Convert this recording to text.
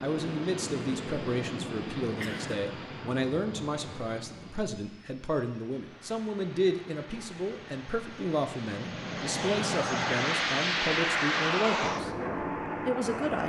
I was in the midst of these preparations for appeal the next day when I learned to my surprise that the president had pardoned the women. Some women did, in a peaceable and perfectly lawful manner, display suffrage banners on public street near the White House. It was a good idea.